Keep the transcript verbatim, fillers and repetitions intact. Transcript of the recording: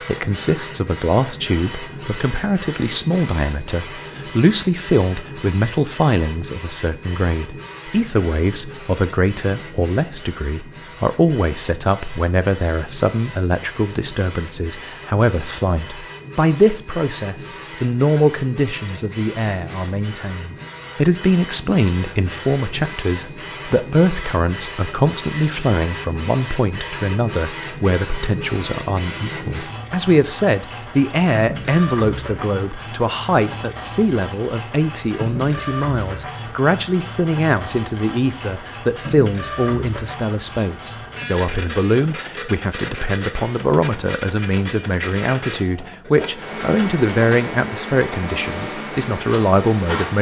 It consists of a glass tube of comparatively small diameter, loosely filled with metal filings of a certain grade. Ether waves of a greater or less degree are always set up whenever there are sudden electrical disturbances, however slight. By this process, the normal conditions of the air are maintained. It has been explained in former chapters that earth currents are constantly flowing from one point to another where the potentials are unequal. As we have said, the air envelopes the globe to a height at sea level of eighty or ninety miles, gradually thinning out into the ether that fills all interstellar space. To go up in a balloon, we have to depend upon the barometer as a means of measuring altitude, which, owing to the varying atmospheric conditions, is not a reliable mode of measurement.